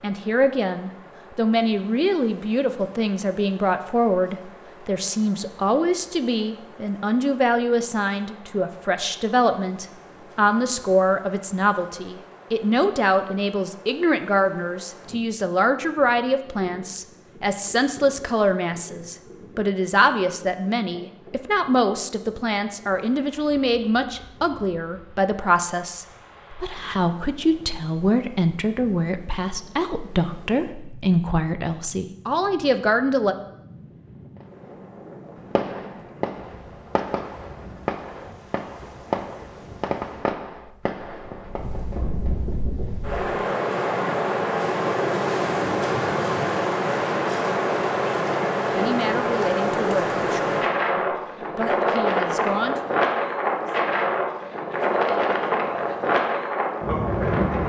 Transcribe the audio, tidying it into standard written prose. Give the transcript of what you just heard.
And here again, though many really beautiful things are being brought forward, there seems always to be an undue value assigned to a fresh development on the score of its novelty. It no doubt enables ignorant gardeners to use a larger variety of plants as senseless color masses, but it is obvious that many, if not most, of the plants are individually made much uglier by the process. "But how could you tell where it entered or where it passed out, Doctor?" inquired Elsie. All idea of garden any matter relating to horticulture. But he has gone